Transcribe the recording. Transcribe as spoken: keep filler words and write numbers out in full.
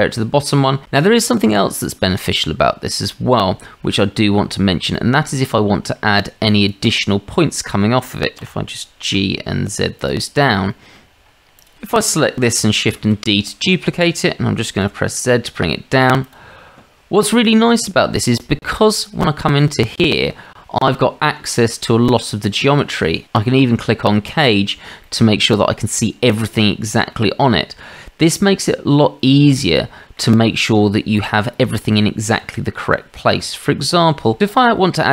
to the bottom one. Now there is something else that's beneficial about this as well, which I do want to mention, and that is if I want to add any additional points coming off of it. If I just G and Z those down, if I select this and Shift and D to duplicate it, and I'm just going to press Z to bring it down. What's really nice about this is because when I come into here, I've got access to a lot of the geometry. I can even click on cage to make sure that I can see everything exactly on it. This makes it a lot easier to make sure that you have everything in exactly the correct place. For example, if I want to add